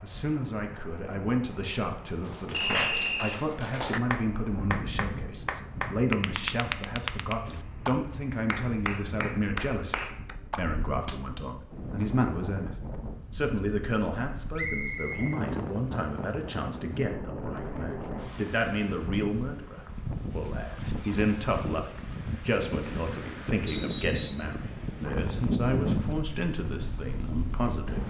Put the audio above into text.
As soon as I could, I went to the shop to look for the clocks. I thought perhaps it might have been put in one of the showcases. Laid on the shelf, perhaps forgotten. Don't think I'm telling you this out of mere jealousy, Baron Grafton went on, and his manner was earnest. Certainly the Colonel had spoken as though he might at one time have had a chance to get the right man. Did that mean the real murderer? Poor lad, he's in tough luck. Just when he ought to be thinking of getting married. Yes, since I was forced into this thing, I'm positive.